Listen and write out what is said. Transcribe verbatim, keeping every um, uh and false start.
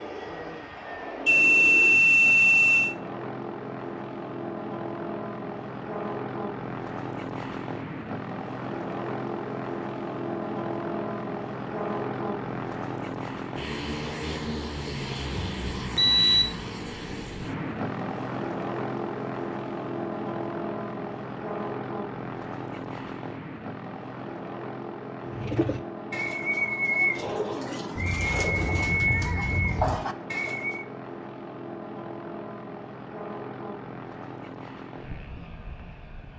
(no speech)